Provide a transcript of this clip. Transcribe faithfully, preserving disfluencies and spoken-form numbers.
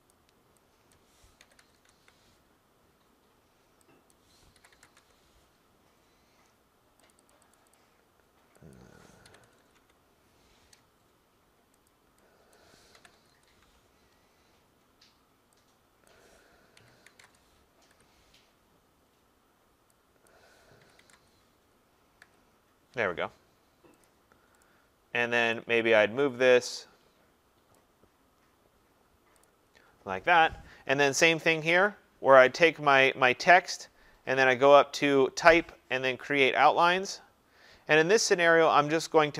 There we go. And then maybe I'd move this like that. And then same thing here, where I'd take my, my text, and then I go up to type, and then create outlines. And in this scenario, I'm just going to